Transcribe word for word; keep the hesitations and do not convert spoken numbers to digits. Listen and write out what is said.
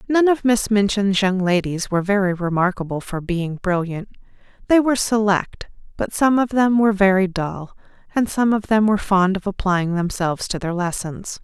None of Miss Minchin's young ladies were very remarkable for being brilliant. They were select, but some of them were very dull, and some of them were fond of applying themselves to their lessons.